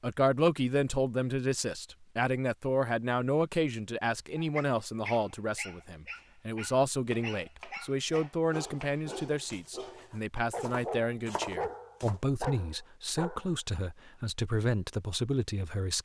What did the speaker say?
Utgard Loki then told them to desist, adding that Thor had now no occasion to ask anyone else in the hall to wrestle with him, and it was also getting late, so he showed Thor and his companions to their seats, and they passed the night there in good cheer. On both knees, so close to her as to prevent the possibility of her escape.